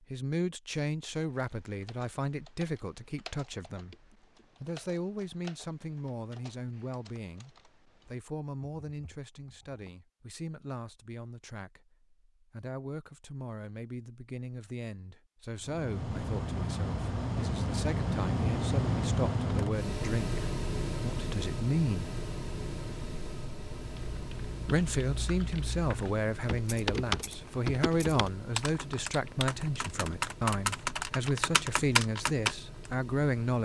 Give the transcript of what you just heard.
His moods change so rapidly that I find it difficult to keep touch of them, and as they always mean something more than his own well-being, they form a more than interesting study. We seem at last to be on the track, and our work of tomorrow may be the beginning of the end. So, I thought to myself, this is the second time he has suddenly stopped at the word drink. What does it mean? Renfield seemed himself aware of having made a lapse, for he hurried on as though to distract my attention from it. As with such a feeling as this, our growing knowledge